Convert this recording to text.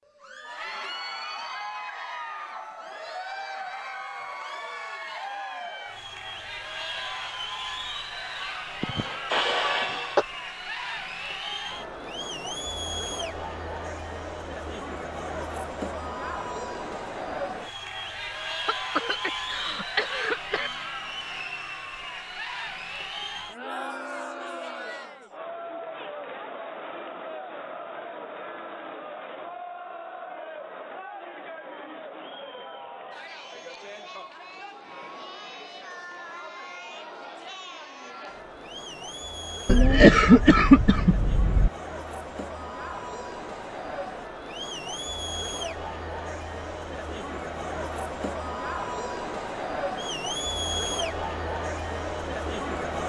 (no speech)